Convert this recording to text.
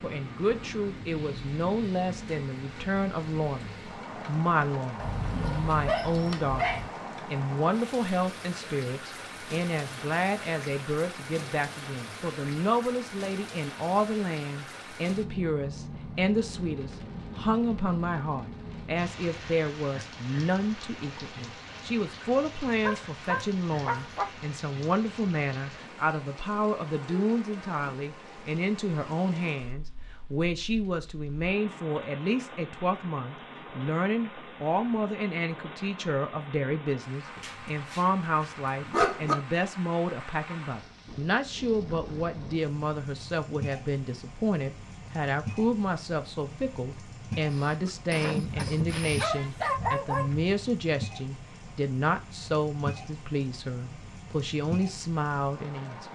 For in good truth it was no less than the return of Lorna, my own daughter, in wonderful health and spirits, and as glad as a bird to get back again. For the noblest lady in all the land, and the purest, and the sweetest, hung upon my heart, as if there was none to equal me. She was full of plans for fetching Lorna in some wonderful manner out of the power of the Doones entirely, and into her own hands, where she was to remain for at least a 12 month, learning all Mother and Annie could teach her of dairy business and farmhouse life and the best mode of packing butter. Not sure but what dear Mother herself would have been disappointed had I proved myself so fickle, and my disdain and indignation at the mere suggestion did not so much displease her, for she only smiled and answered.